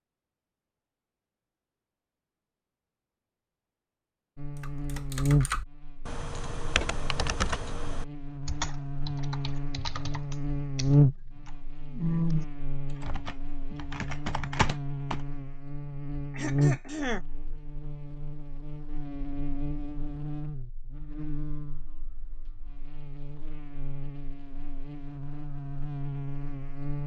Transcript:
(no speech)